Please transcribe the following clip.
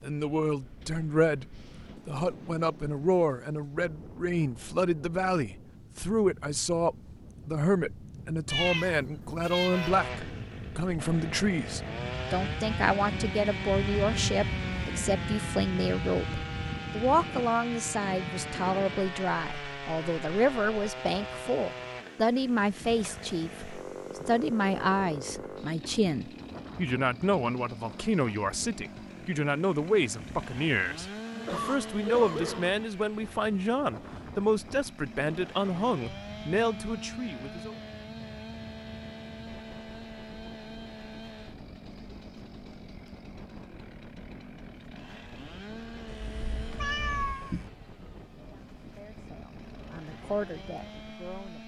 Then the world turned red. The hut went up in a roar, and a red rain flooded the valley. Through it I saw the hermit and a tall man clad all in black, coming from the trees. Don't think I want to get aboard your ship, except you fling me a rope. The walk along the side was tolerably dry, although the river was bank full. Study my face, Chief. Study my eyes, my chin. You do not know on what volcano you are sitting. You do not know the ways of buccaneers. The first we know of this man is when we find Jean, the most desperate bandit unhung, nailed to a tree with his own... On the quarter deck, groaning.